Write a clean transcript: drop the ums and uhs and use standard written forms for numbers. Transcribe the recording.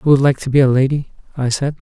Who would like to be a lady? I said.